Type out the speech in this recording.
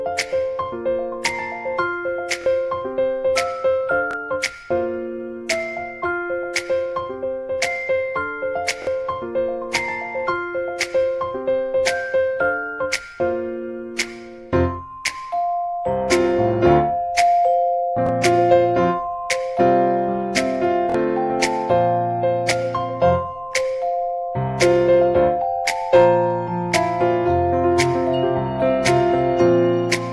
(no speech)